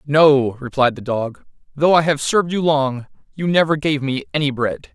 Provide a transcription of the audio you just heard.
"No," replied the dog. "Though I have served you long, you never gave me any bread."